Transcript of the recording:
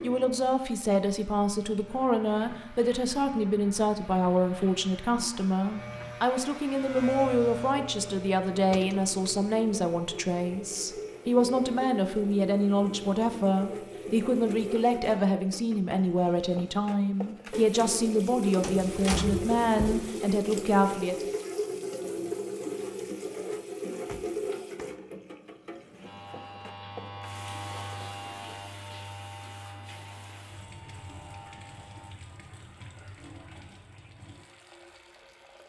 "You will observe," he said as he passed it to the coroner, "that it has certainly been inserted by our unfortunate customer. I was looking in the Memorial of Wrychester the other day, and I saw some names I want to trace. He was not a man of whom he had any knowledge whatever. He could not recollect ever having seen him anywhere at any time. He had just seen the body of the unfortunate man, and had looked carefully at it.